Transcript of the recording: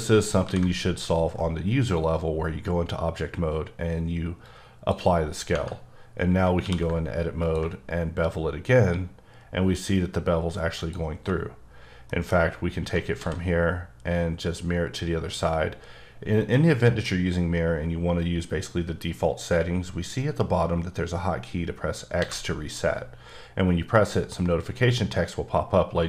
This is something you should solve on the user level, where you go into object mode and you apply the scale. And now we can go into edit mode and bevel it again, and we see that the bevel is actually going through. In fact, we can take it from here and just mirror it to the other side. In the event that you're using mirror and you want to use basically the default settings, we see at the bottom that there's a hotkey to press X to reset. And when you press it, some notification text will pop up letting